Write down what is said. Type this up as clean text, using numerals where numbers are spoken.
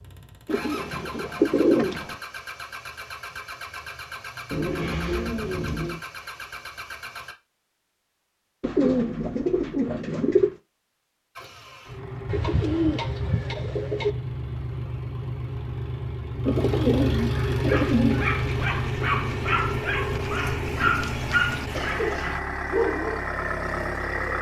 (no speech)